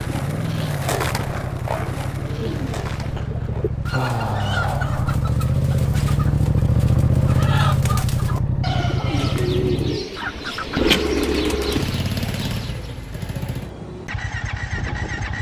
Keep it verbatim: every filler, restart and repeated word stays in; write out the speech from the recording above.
(no speech)